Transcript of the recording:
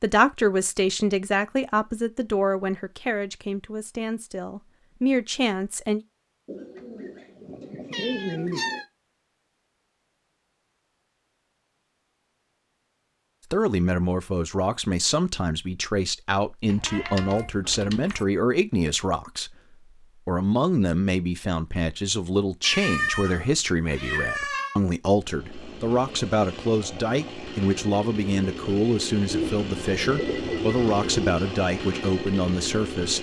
The doctor was stationed exactly opposite the door when her carriage came to a standstill. Mere chance, and thoroughly metamorphosed rocks may sometimes be traced out into unaltered sedimentary or igneous rocks, or among them may be found patches of little change where their history may be read. Strongly altered. The rocks about a closed dike in which lava began to cool as soon as it filled the fissure, or the rocks about a dike which opened on the surface